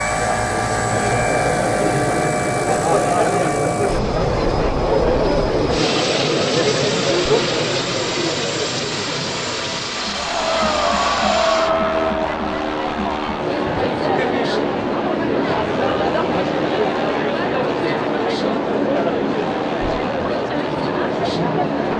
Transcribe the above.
(no speech)